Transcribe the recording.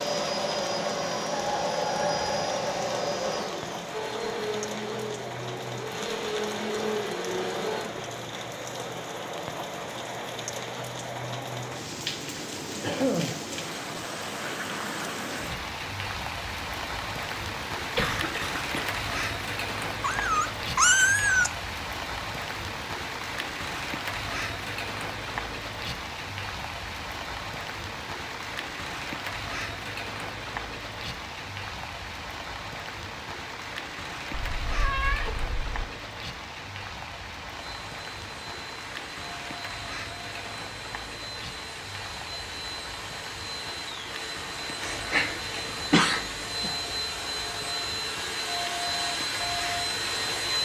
(no speech)